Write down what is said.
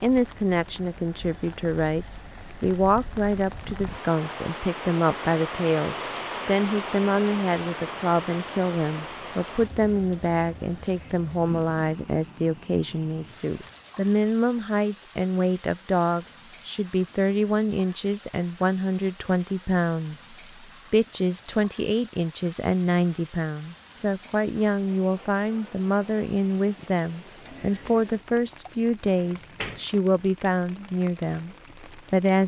In this connection, a contributor writes, "We walked right up to the skunks and picked them up by the tails, then hit them on the head with a club and kill them, or put them in the bag and take them home alive as the occasion may suit." The minimum height and weight of dogs should be 31 inches and 120 pounds. Bitches 28 inches and 90 pounds. So quite young, you will find the mother in with them, and for the first few days she will be found near them. But as